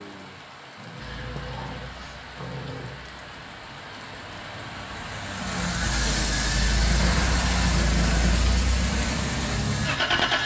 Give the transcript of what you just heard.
(no speech)